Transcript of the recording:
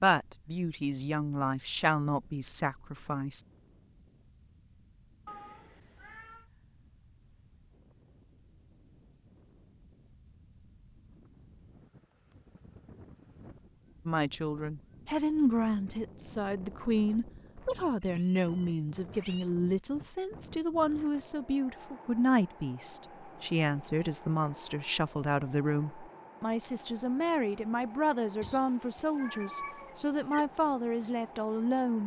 but beauty's young life shall not be sacrificed. My children. Heaven grant it, sighed the Queen. But are there no means of giving a little sense to the one who is so beautiful? Good night, Beast, she answered as the monster shuffled out of the room. My sisters are married and my brothers are gone for soldiers, so that my father is left all alone.